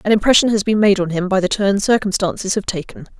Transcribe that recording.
An impression has been made on him by the turn circumstances have taken.